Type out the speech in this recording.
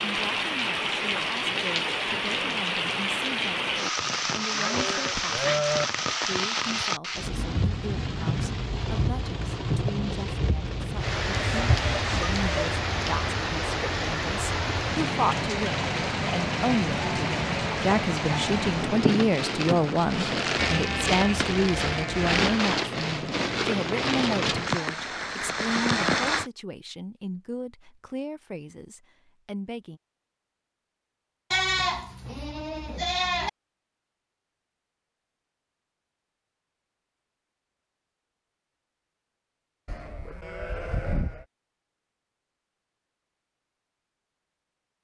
created himself as a sort of building house of letters between Geoffrey and himself, among those dastardly Scotslanders who fought to win, and only to win. Jack has been shooting 20 years to your 1, and it stands to reason that you are no match for me. She had written a note to George, explaining the whole situation in good, clear phrases, and begging.